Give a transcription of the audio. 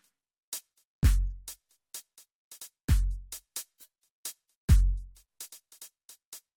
(no speech)